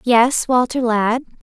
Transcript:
Yes, Walter lad?